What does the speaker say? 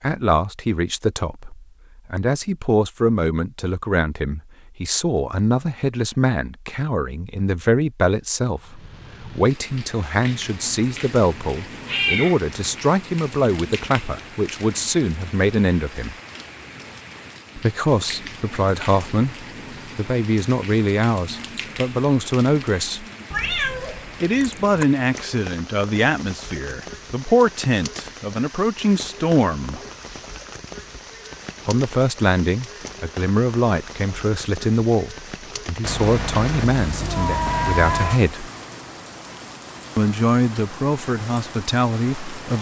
At last he reached the top, and as he paused for a moment to look around him, he saw another headless man cowering in the very bell itself, waiting till Hans should seize the bell pull in order to strike him a blow with the clapper which would soon have made an end of him. "Because," replied Halfman, "the baby is not really ours, but belongs to an ogress." It is but an accident of the atmosphere, the portent of an approaching storm. On the first landing, a glimmer of light came through a slit in the wall, and he saw a tiny man sitting there without a head. Enjoyed the proffered hospitality of